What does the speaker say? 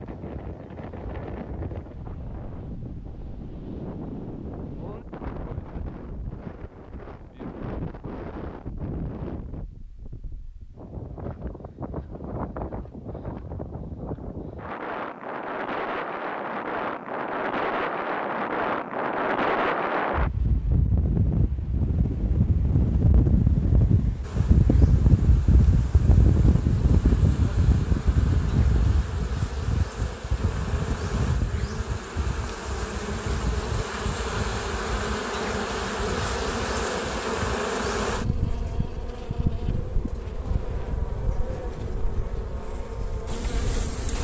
Und